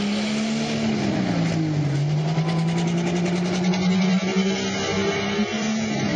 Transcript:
(no speech)